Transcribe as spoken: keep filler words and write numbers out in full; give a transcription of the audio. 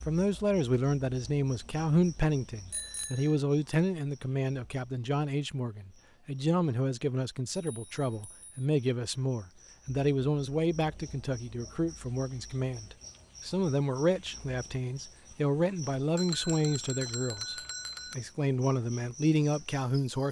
From those letters we learned that his name was Calhoun Pennington, that he was a lieutenant in the command of Captain John H. Morgan, a gentleman who has given us considerable trouble and may give us more, and that he was on his way back to Kentucky to recruit for Morgan's command. Some of them were rich, laughed Haines. They were written by loving swains to their girls, exclaimed one of the men, leading up Calhoun's horse.